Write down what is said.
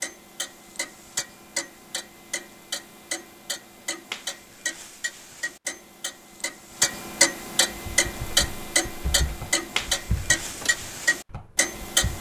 (no speech)